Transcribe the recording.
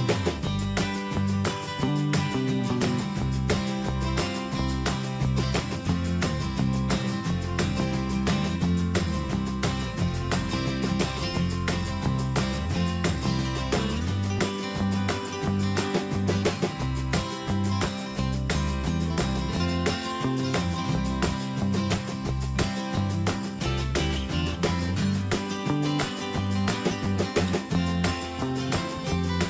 (no speech)